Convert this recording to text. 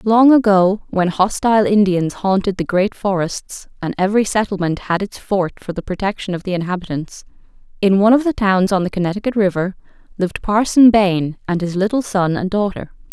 Long ago, when hostile Indians haunted the great forests, and every settlement had its fort for the protection of the inhabitants, in one of the towns on the Connecticut River lived Parson Bain and his little son and daughter.